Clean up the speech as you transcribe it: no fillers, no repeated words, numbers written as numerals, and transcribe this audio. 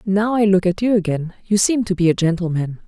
Now I look at you again. You seem to be a gentleman.